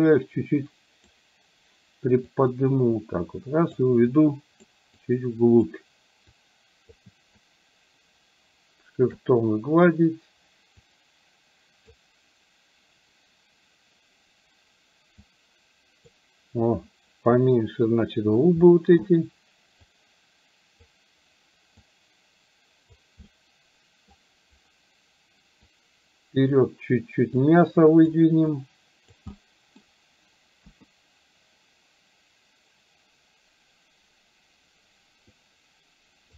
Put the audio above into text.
Я их чуть-чуть приподниму вот так вот. Раз и уведу чуть вглубь. Шрифтом сгладить. О, поменьше, значит, губы вот эти. Вперед чуть-чуть мясо выдвинем.